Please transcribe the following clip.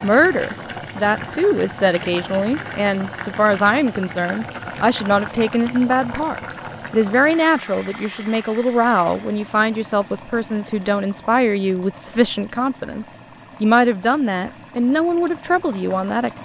Murder. That, too, is said occasionally, and, so far as I am concerned, I should not have taken it in bad part. It is very natural that you should make a little row when you find yourself with persons who don't inspire you with sufficient confidence. You might have done that, and no one would have troubled you on that account.